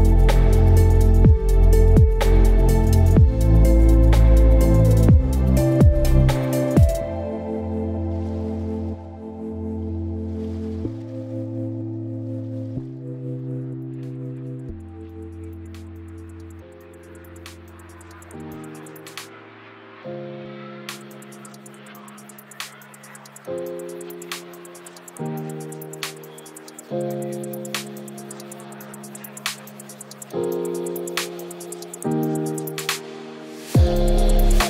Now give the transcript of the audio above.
(no speech)